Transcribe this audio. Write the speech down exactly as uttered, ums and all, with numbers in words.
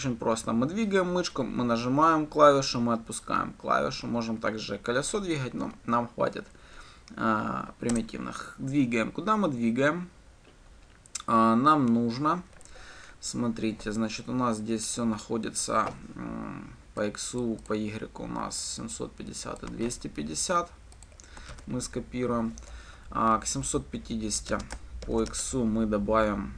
Очень просто. Мы двигаем мышку, мы нажимаем клавишу, мы отпускаем клавишу. Можем также колесо двигать, но нам хватит а, примитивных. Двигаем. Куда мы двигаем? А, нам нужно, смотрите, значит, у нас здесь все находится по X, по Y у нас семьсот пятьдесят и двести пятьдесят. Мы скопируем. А, к семьсот пятидесяти по X мы добавим